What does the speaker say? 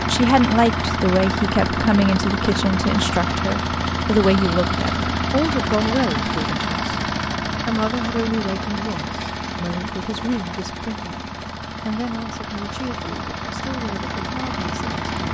She hadn't liked the way he kept coming into the kitchen to instruct her, or the way he looked at her. All had gone well through the house. Her mother had only wakened once, moaned with his room disappointed, and then answered more cheerfully, but still with a little hardness in his tone.